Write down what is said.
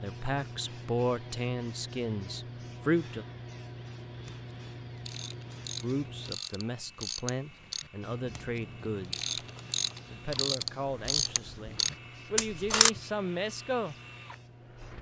Their packs bore tanned skins, roots of the mescal plant, and other trade goods. The peddler called anxiously, "Will you give me some mescal?"